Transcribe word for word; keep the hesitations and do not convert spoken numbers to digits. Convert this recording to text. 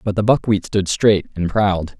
But the buckwheat stood straight and proud.